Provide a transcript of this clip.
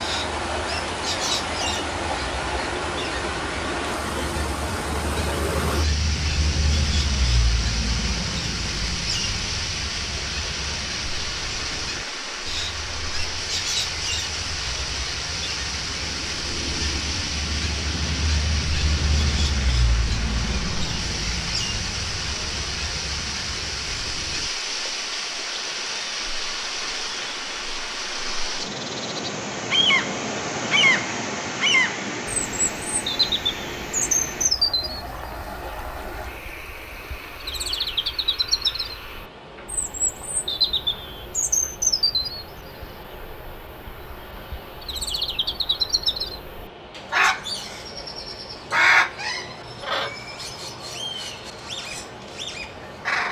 (no speech)